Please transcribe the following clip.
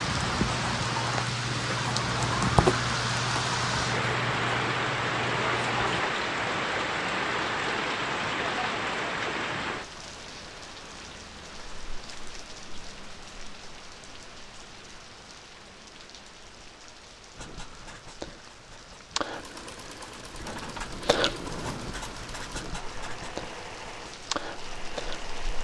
(no speech)